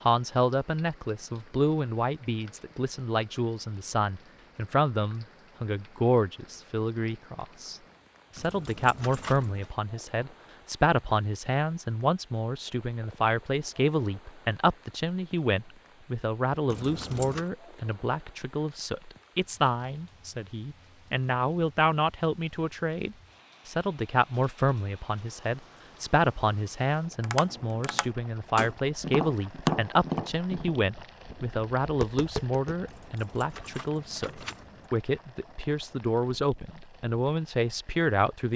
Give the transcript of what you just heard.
Hans held up a necklace of blue and white beads that glistened like jewels in the sun. In front of them hung a gorgeous filigree cross. He settled the cap more firmly upon his head, spat upon his hands, and once more stooping in the fireplace, gave a leap, and up the chimney he went, with a rattle of loose mortar and a black trickle of soot. "It's thine," said he, "and now wilt thou not help me to a trade?" He settled the cap more firmly upon his head, spat upon his hands, and once more stooping in the fireplace, gave a leap, and up the chimney he went, with a rattle of loose mortar and a black trickle of soot. The wicket that pierced the door was opened, and a woman's face peered out through